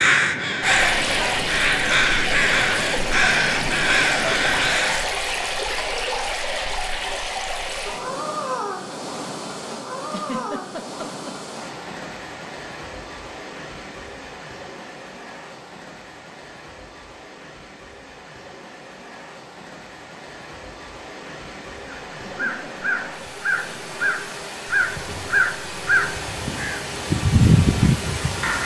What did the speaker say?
(no speech)